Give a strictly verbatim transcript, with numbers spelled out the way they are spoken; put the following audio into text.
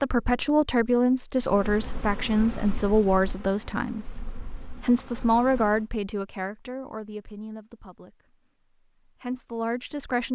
the perpetual turbulence, disorders, factions, and civil wars of those times. Hence the small regard paid to a character or the opinion of the public. Hence the large discretion